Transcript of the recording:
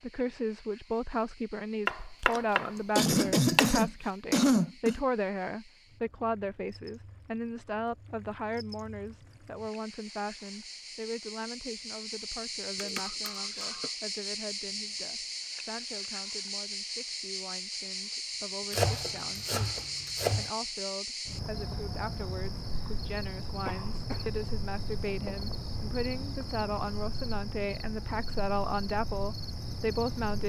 The curses which both housekeeper and niece poured out on the bachelor past counting. They tore their hair, they clawed their faces, and in the style of the hired mourners that were once in fashion, they raised a lamentation over the departure of their master and uncle, as if it had been his death. Sancho counted more than 60 wineskins of over 6 gallons each, and all filled, as it proved afterwards, with generous wines, did as his master bade him, and putting the saddle on Rocinante and the pack saddle on Dapple, they both mounted